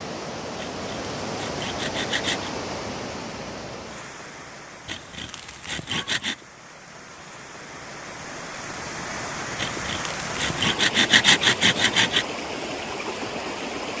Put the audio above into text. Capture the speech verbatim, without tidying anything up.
(no speech)